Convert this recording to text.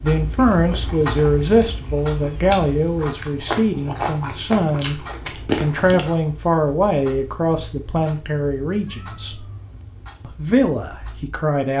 The inference was irresistible that Gallia was receding from the Sun and traveling far away across the planetary regions. "Villa!" he cried